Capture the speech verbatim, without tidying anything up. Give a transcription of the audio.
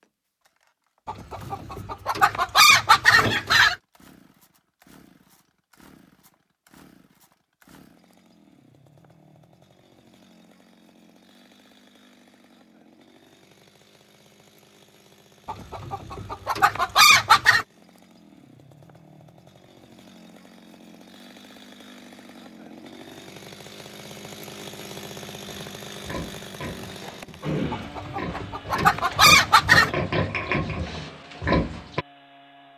(no speech)